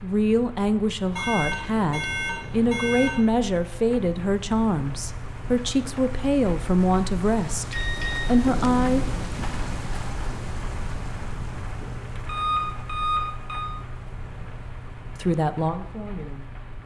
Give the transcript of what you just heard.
Real anguish of heart had, in a great measure, faded her charms. Her cheeks were pale from want of rest, and her eye through that long forenoon